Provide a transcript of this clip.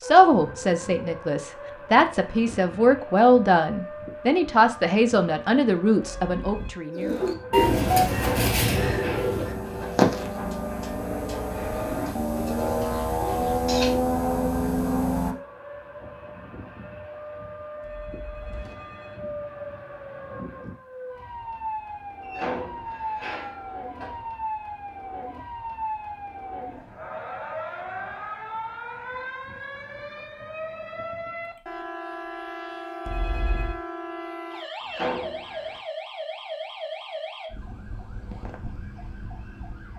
"So," says St. Nicholas, "that's a piece of work well done." Then he tossed the hazelnut under the roots of an oak tree near.